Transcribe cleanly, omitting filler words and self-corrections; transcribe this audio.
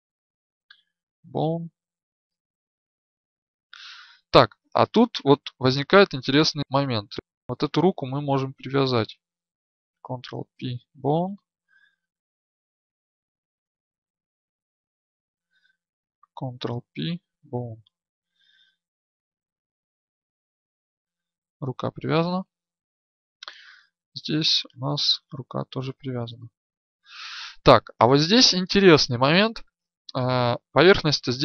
Бом. Так, а тут вот возникает интересный момент. Вот эту руку мы можем привязать. Ctrl-P, бом. Ctrl-P, бом. Рука привязана. Здесь у нас рука тоже привязана. Так, а вот здесь интересный момент. Поверхность здесь